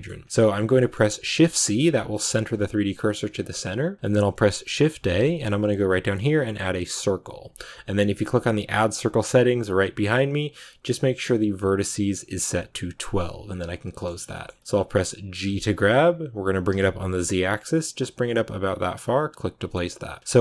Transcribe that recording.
So I'm going to press Shift-C, that will center the 3D cursor to the center, and then I'll press Shift-A, and I'm going to go right down here and add a circle. And then if you click on the Add Circle settings right behind me, just make sure the vertices is set to 12, and then I can close that. So I'll press G to grab, we're going to bring it up on the Z-axis, just bring it up about that far, click to place that. So